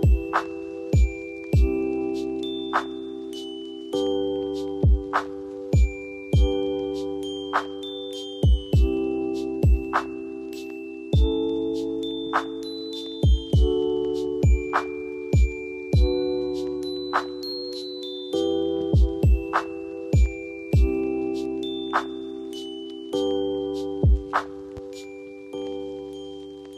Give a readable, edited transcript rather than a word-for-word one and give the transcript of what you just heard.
(no speech)